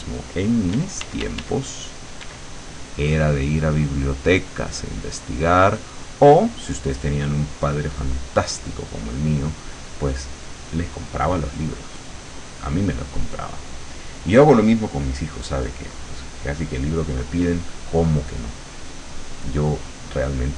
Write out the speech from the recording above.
En mis tiempos era de ir a bibliotecas a investigar, o si ustedes tenían un padre fantástico como el mío, pues les compraba los libros. A mí me los compraba. Y yo hago lo mismo con mis hijos, ¿sabe? Que pues, casi que el libro que me piden, como que no. Yo realmente